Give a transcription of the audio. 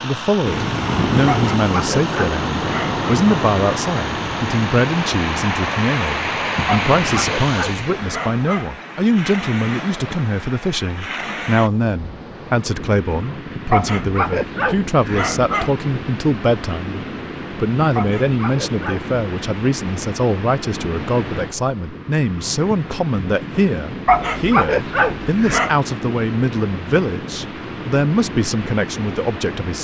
The following, knowing his man was safe where landed, was in the bar outside, eating bread and cheese and drinking ale, and Price's surprise was witnessed by no one. "A young gentleman that used to come here for the fishing, now and then," answered Claiborne, pointing at the river. "Few travellers sat talking until bedtime, but neither made any mention of the affair which had recently set all Wrychester agog with excitement. Names so uncommon that here, in this out-of-the-way Midland village, there must be some connection with the object of his